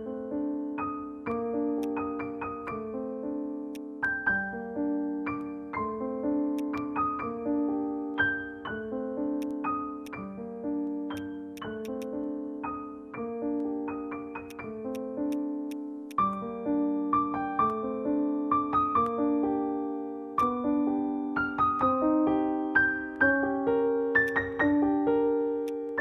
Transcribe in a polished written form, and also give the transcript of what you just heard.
(no speech)